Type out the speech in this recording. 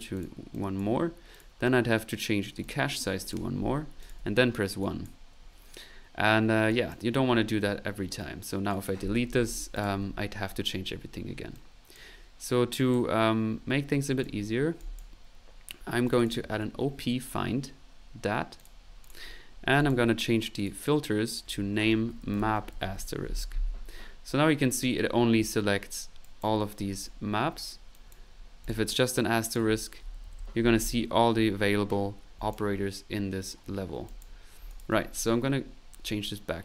to 1 more. Then I'd have to change the cache size to 1 more and then press 1. And yeah, you don't want to do that every time. So now if I delete this, I'd have to change everything again. So to make things a bit easier, I'm going to add an OP find dat, and I'm going to change the filters to name map asterisk. So now you can see it only selects all of these maps. If it's just an asterisk, you're going to see all the available operators in this level. Right, so I'm going to change this back